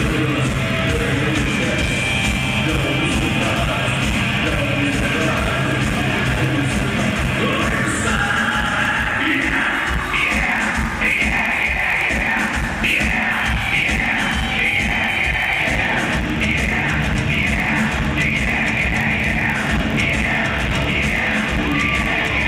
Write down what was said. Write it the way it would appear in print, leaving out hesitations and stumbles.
(no speech)